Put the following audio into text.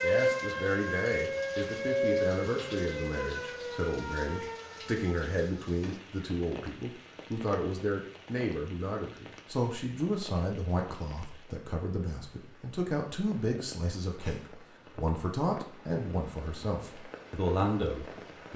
Yes, this very day is the 50th anniversary of the marriage, said old Granny, sticking her head between the two old people, who thought it was their neighbor who nodded to her. So she drew aside the white cloth that covered the basket and took out 2 big slices of cake, one for Tot and one for herself. Little Lando,